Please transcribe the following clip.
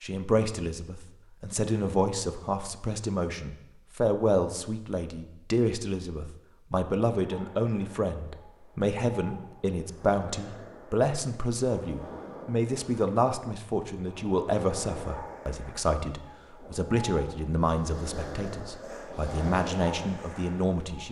She embraced Elizabeth, and said in a voice of half-suppressed emotion, "Farewell, sweet lady, dearest Elizabeth, my beloved and only friend. May heaven, in its bounty, bless and preserve you. May this be the last misfortune that you will ever suffer," as if excited, was obliterated in the minds of the spectators by the imagination of the enormity she